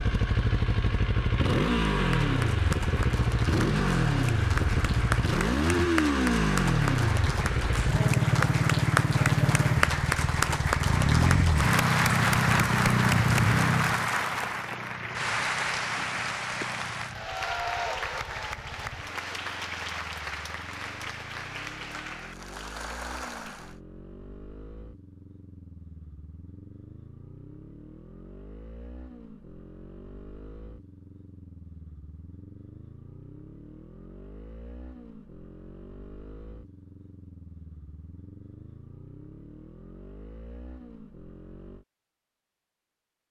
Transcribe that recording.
(no speech)